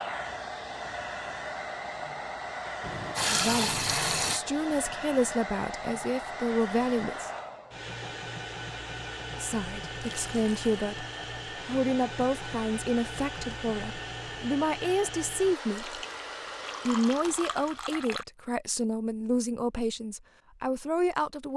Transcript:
strewn as carelessly about as if they were valueless. "Sighed," exclaimed Hubert, holding up both hands in affected horror. "Do my ears deceive me?" "You noisy old idiot," cried Sir Norman, losing all patience. "I will throw you out of the